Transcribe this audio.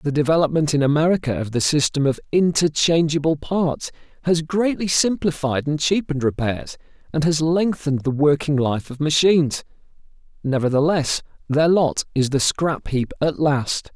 The development in America of the system of interchangeable parts has greatly simplified and cheapened repairs and has lengthened the working life of machines. Nevertheless, their lot is the scrap heap at last.